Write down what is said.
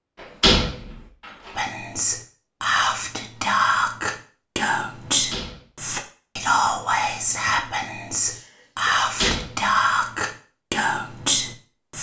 Weapons after dark. Don't. It always happens after dark. Don't.